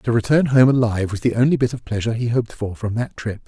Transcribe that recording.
To return home alive was the only bit of pleasure he hoped for from that trip.